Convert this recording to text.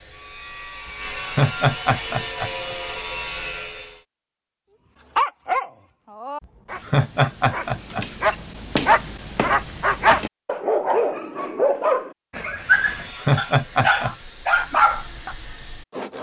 (no speech)